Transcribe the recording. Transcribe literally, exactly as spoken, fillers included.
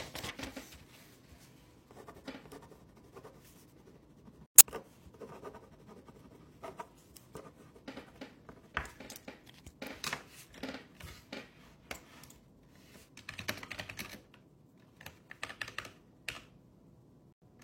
(no speech)